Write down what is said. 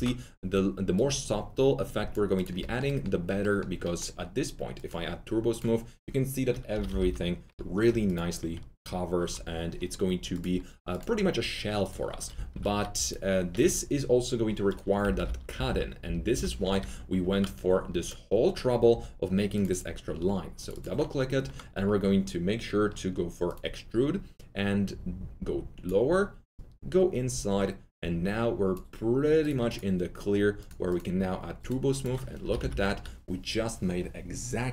Obviously, the more subtle effect we're going to be adding, the better, because at this point, if I add Turbo Smooth, you can see that everything really nicely covers, and it's going to be pretty much a shell for us. But this is also going to require that cut-in, and this is why we went for this whole trouble of making this extra line. So double click it, and we're going to make sure to go for extrude and go lower, go inside, and now we're pretty much in the clear where we can now add Turbo Smooth, and look at that, we just made exactly